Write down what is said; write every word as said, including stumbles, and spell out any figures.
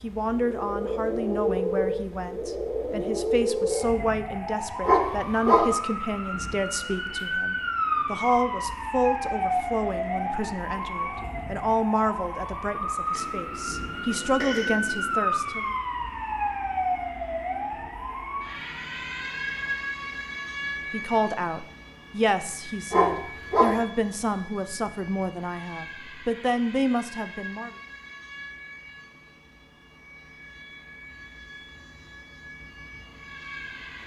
He wandered on, hardly knowing where he went, and his face was so white and desperate that none of his companions dared speak to him. The hall was full to overflowing when the prisoner entered, and all marveled at the brightness of his face. He struggled against his thirst till he called out. "Yes," he said, "there have been some who have suffered more than I have, but then they must have been martyred."